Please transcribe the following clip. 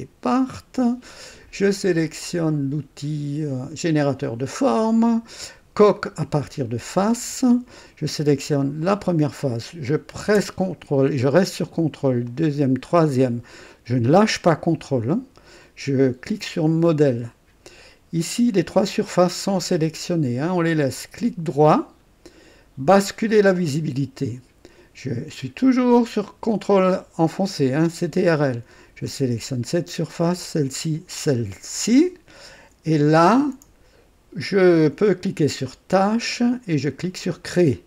partent. Je sélectionne l'outil générateur de forme, coque à partir de face. Je sélectionne la première face, je presse CTRL, je reste sur CTRL, deuxième, troisième, je ne lâche pas CTRL, je clique sur modèle. Ici, les 3 surfaces sont sélectionnées, on les laisse, clic droit, basculer la visibilité. Je suis toujours sur CTRL enfoncé, CTRL. Je sélectionne cette surface, celle-ci, et là, je peux cliquer sur Tâche et je clique sur Créer.